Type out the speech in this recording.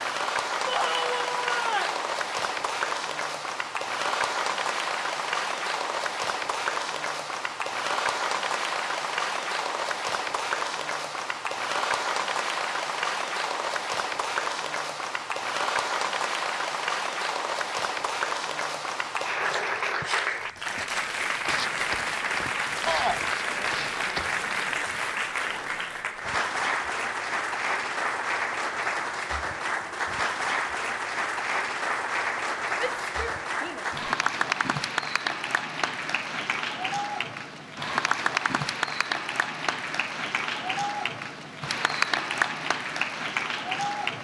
(no speech)